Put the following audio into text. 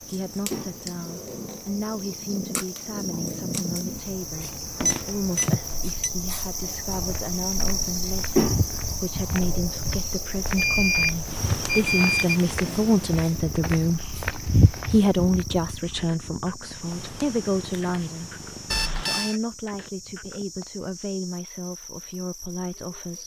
He had not sat down, and now he seemed to be examining something on the table, almost as if he had discovered an unopened letter, which had made him forget the present company. This instant Mr. Thornton entered the room. He had only just returned from Oxford. I never go to London, so I am not likely to be able to avail myself of your polite offers.